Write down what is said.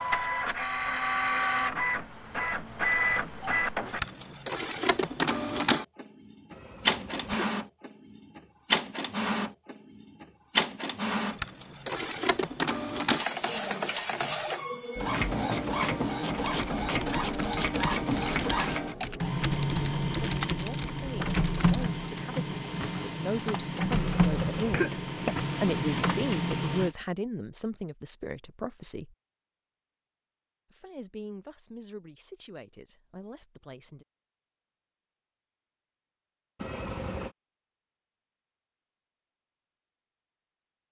And it really seemed that the words had in them something of the spirit of prophecy. Affairs being thus miserably situated, I left the place and